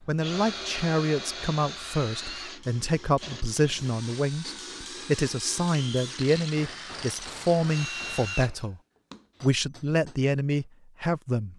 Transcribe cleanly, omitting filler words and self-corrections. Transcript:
When the light chariots come out first and take up the position on the wings, it is a sign that the enemy is forming for battle. We should let the enemy have them.